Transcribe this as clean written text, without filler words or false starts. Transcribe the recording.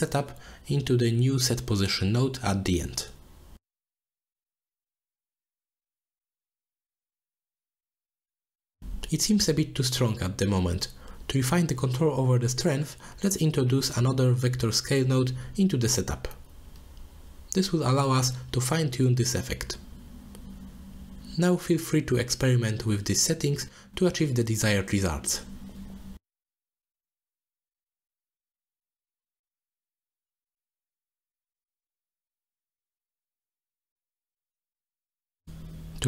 setup into the new set position node at the end. It seems a bit too strong at the moment. To refine the control over the strength, let's introduce another vector scale node into the setup. This will allow us to fine-tune this effect. Now feel free to experiment with these settings to achieve the desired results.